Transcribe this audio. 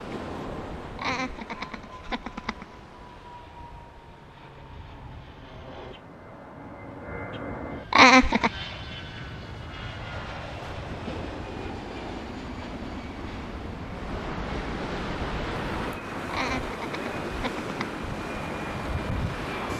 (no speech)